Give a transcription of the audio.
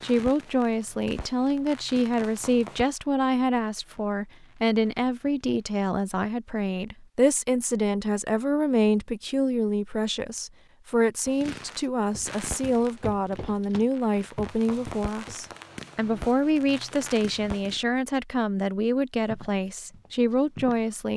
She wrote joyously, telling that she had received just what I had asked for, and in every detail as I had prayed. This incident has ever remained peculiarly precious, for it seemed to us a seal of God upon the new life opening before us. And before we reached the station, the assurance had come that we would get a place. She wrote joyously,